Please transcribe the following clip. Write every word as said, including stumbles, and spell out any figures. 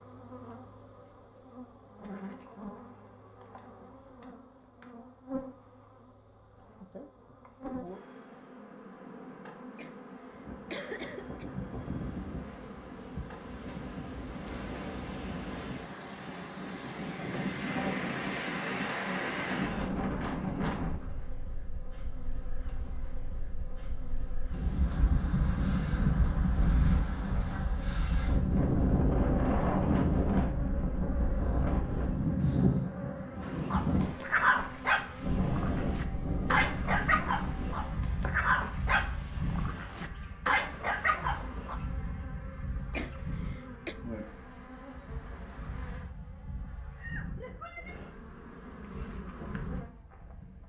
(no speech)